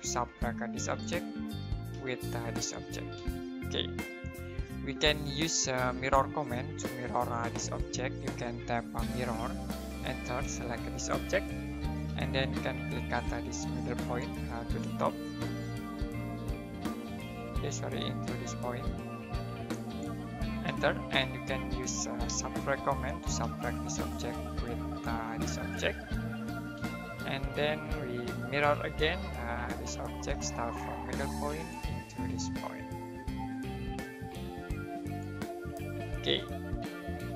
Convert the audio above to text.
subtract this object with this object. Okay, we can use mirror command to mirror this object. You can tap mirror, enter, select this object, and then you can click at this middle point to the top. Into this point, enter, and you can use subtract command to subtract this object with this object, and then we mirror again this object, start from middle point into this point. Okay,